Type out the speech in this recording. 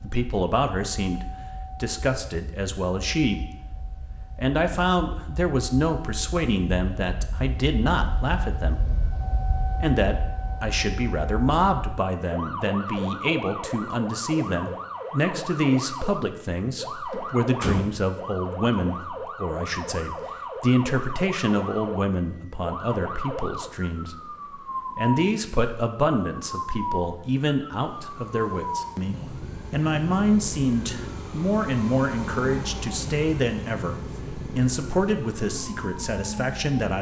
The people about her seemed disgusted as well as she, and I found there was no persuading them that I did not laugh at them, and that I should be rather mobbed by them than be able to undeceive them. Next to these public things were the dreams of old women, or I should say, the interpretation of old women upon other people's dreams, and these put abundance of people even out of their wits. And my mind seemed more and more encouraged to stay than ever, and supported with a secret satisfaction that I